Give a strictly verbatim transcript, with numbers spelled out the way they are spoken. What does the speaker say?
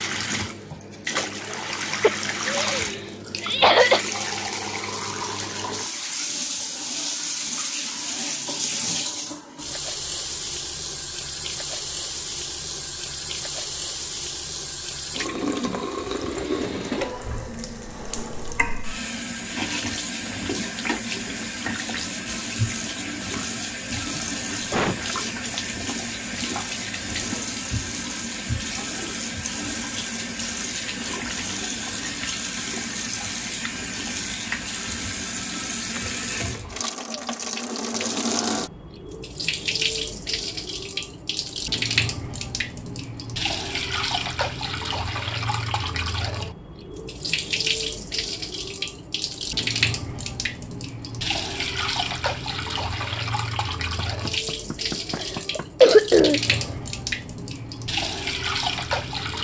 (no speech)